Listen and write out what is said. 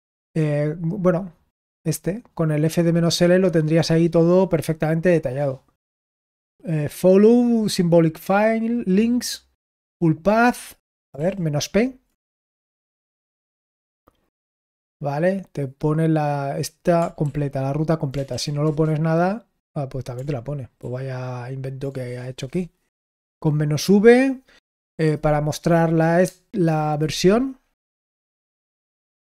bueno, con el fd-L lo tendrías ahí todo perfectamente detallado. Follow, symbolic file, links, full path, a ver, -p. Vale, te pone esta completa, la ruta completa. Si no lo pones nada, pues también te la pone. Pues vaya invento que ha hecho aquí. Con -v para mostrar la versión.